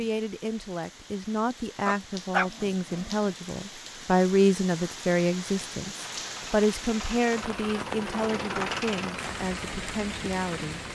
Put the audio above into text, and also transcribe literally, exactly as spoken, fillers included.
Created intellect is not the act of all things intelligible, by reason of its very existence, but is compared to these intelligible things as the potentiality